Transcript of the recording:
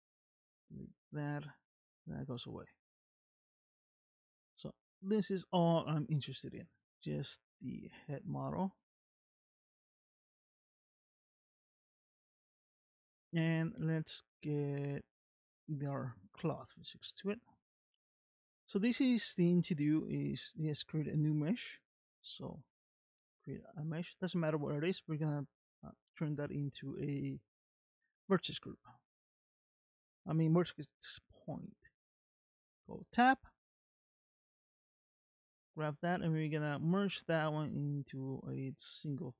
That goes away. So this is all I'm interested in, just the head model. And let's get our cloth physics to it. So this is the thing to do is just create a new mesh. So create a mesh, doesn't matter what it is, we're gonna turn that into a vertex group. I mean vertex point. Go tap, grab that, and we're gonna merge that one into a single